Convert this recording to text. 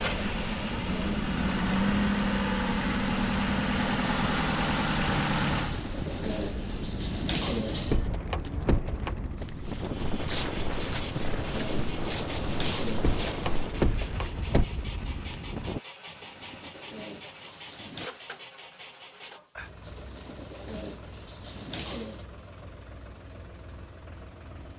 (no speech)